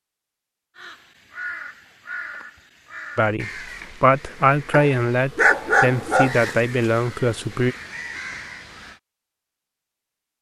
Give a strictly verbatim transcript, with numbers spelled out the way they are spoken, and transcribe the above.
Body. But I'll try and let them see that I belong to a superior